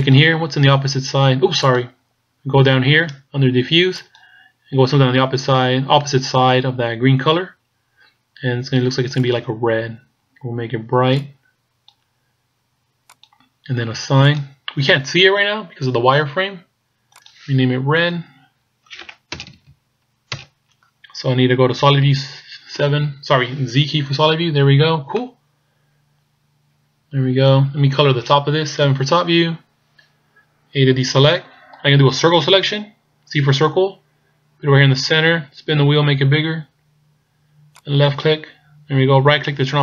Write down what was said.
in here, what's on the opposite side? Oops, sorry. Go down here under diffuse and go something on the opposite side of that green color, and it looks like it's gonna be like a red. We'll make it bright, and then a sign. We can't see it right now because of the wireframe. Rename it red. So I need to go to solid view 7. Sorry, Z key for solid view. There we go. Cool. There we go. Let me color the top of this. 7 for top view. A to deselect. I'm gonna do a circle selection. C for circle. Put it right here in the center. Spin the wheel, make it bigger. And left click. There we go. Right click to turn off